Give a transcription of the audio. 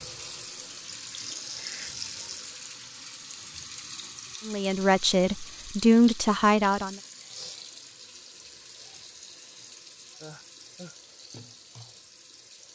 lonely and wretched, doomed to hide out on the...